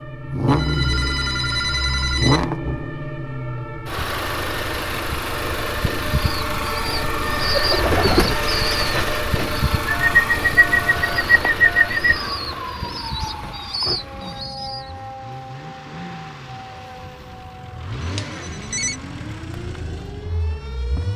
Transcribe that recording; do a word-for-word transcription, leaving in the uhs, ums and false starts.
(no speech)